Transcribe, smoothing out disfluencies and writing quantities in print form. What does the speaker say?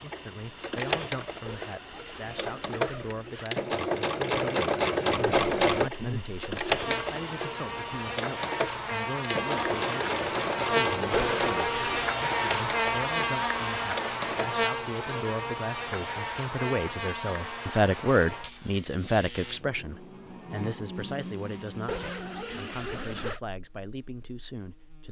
Instantly, they all jumped from the pets, dashed out the open door of the grassy house, and flew to the woods. After much meditation, they decided to consult the King of the Mills, and going at once to the palace, to see him in his chamber. Instantly, they all jumped from the pets, dashed out the open door of the glass case, and scampered away to their cellar. Emphatic word needs emphatic expression, and this is precisely what it does not get when concentration flags by leaping too soon to